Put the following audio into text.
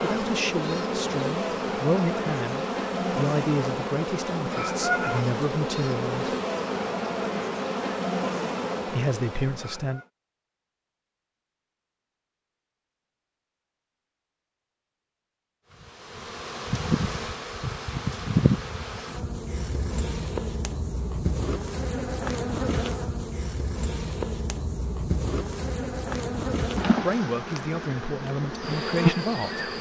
Without a sheer, straight, well-knit man, the ideas of the greatest artists would never have materialised. He has the appearance of standing Brainwork is the other important element in the creation of art.